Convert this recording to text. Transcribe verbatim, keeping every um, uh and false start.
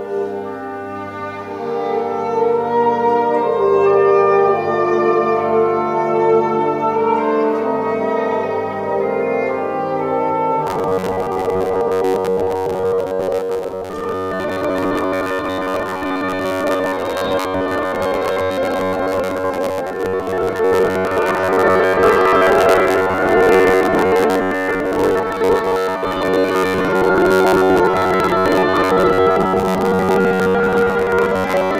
(no speech)